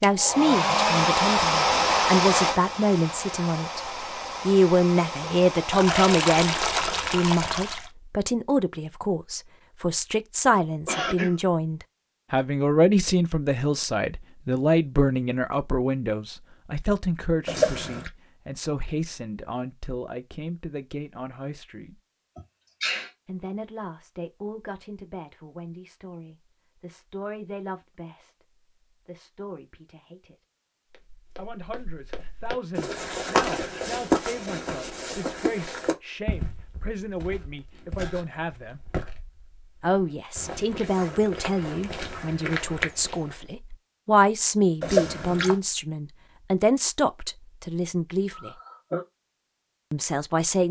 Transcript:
Now Smee had found the tom-tom, and was at that moment sitting on it. "You will never hear the tom-tom again," he muttered, but inaudibly of course, for strict silence had been enjoined. Having already seen from the hillside the light burning in our upper windows, I felt encouraged to proceed, and so hastened on till I came to the gate on High Street. And then at last they all got into bed for Wendy's story, the story they loved best, the story Peter hated. I want hundreds, thousands, now to save myself. Disgrace, shame, prison await me if I don't have them. "Oh yes, Tinker Bell will tell you," Wendy retorted scornfully. Why, Smee beat upon the instrument, and then stopped to listen gleefully themselves by saying